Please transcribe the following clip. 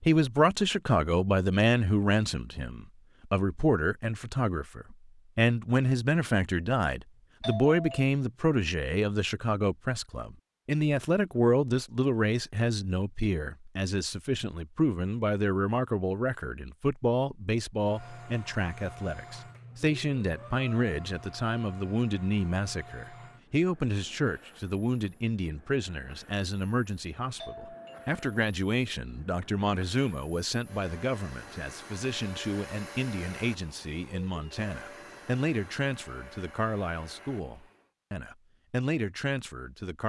He was brought to Chicago by the man who ransomed him, a reporter and photographer. And when his benefactor died, the boy became the protege of the Chicago Press Club. In the athletic world, this little race has no peer, as is sufficiently proven by their remarkable record in football, baseball, and track athletics. Stationed at Pine Ridge at the time of the Wounded Knee Massacre, he opened his church to the wounded Indian prisoners as an emergency hospital. After graduation, Dr. Montezuma was sent by the government as physician to an Indian agency in Montana, and later transferred to the Carlisle School.